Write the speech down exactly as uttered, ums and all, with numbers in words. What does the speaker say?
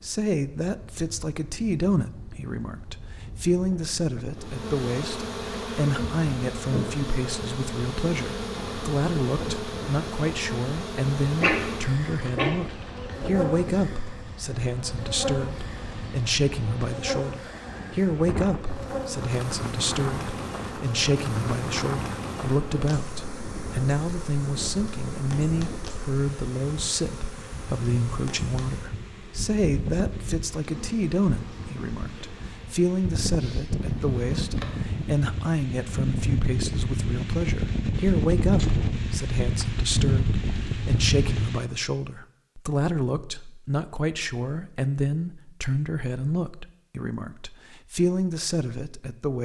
"Say, that fits like a tea, don't it?" he remarked, feeling the set of it at the waist and eyeing it from a few paces with real pleasure. The latter looked, not quite sure, and then turned her head and looked. "Here, wake up," said Hansen, disturbed, and shaking her by the shoulder. "Here, wake up," said Hansen, disturbed, and shaking her by the shoulder. He looked about, and now the thing was sinking, and Minnie heard the low sip of the encroaching water. "Say, that fits like a tea, don't it?" he remarked, feeling the set of it at the waist and eyeing it from a few paces with real pleasure. "Here, wake up," said Hansen, disturbed, and shaking her by the shoulder. The latter looked, not quite sure, and then turned her head and looked, he remarked, feeling the set of it at the waist.